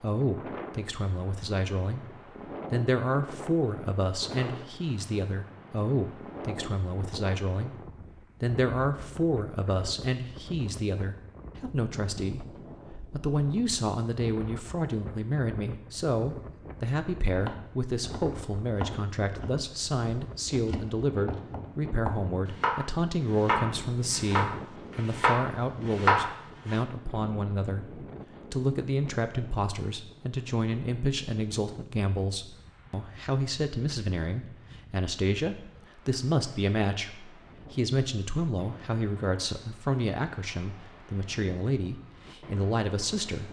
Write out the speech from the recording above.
Oh, thinks Twemlow with his eyes rolling. Then there are 4 of us, and he's the other. Oh, thinks Twemlow with his eyes rolling. Then there are 4 of us, and he's the other. Have no trustee, but the one you saw on the day when you fraudulently married me. So, the happy pair, with this hopeful marriage contract thus signed, sealed, and delivered, repair homeward. A taunting roar comes from the sea, and the far-out rollers mount upon one another, to look at the entrapped impostors, and to join in impish and exultant gambols. How he said to Mrs. Veneering, "Anastasia, this must be a match." He has mentioned to Twemlow how he regards Sophronia Akersham, the mature young lady, in the light of a sister,